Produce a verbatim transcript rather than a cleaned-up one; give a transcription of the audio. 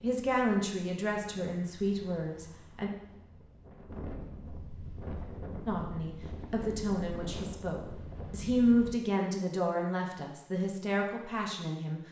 His gallantry addressed her in sweet words, and monotony of the tone in which he spoke. As he moved again to the door and left us, the hysterical passion in him